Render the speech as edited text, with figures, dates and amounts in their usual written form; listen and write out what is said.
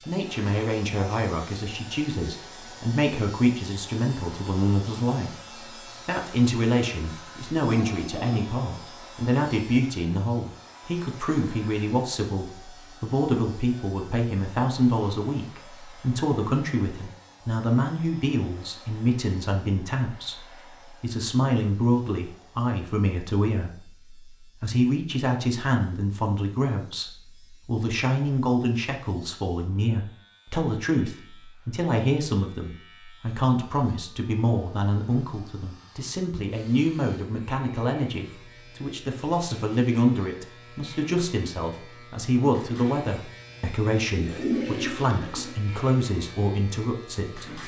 Nature may arrange her hierarchies as she chooses, and make her creatures instrumental to one another's life. That interrelation is no injury to any part, and an added beauty in the whole. He could prove he really was civil. The vaudeville people would pay him $1,000 a week, and tour the country with him. Now the man who deals in mittens and in taps is a smiling broadly, eye from ear to ear. As he reaches out his hand and fondly grabs, will the shining golden shekels falling near. Tell the truth, until I hear some of them, I can't promise to be more than an uncle to them. It is simply a new mode of mechanical energy, to which the philosopher living under it must adjust himself as he would to the weather. Decoration which flanks, encloses, or interrupts it.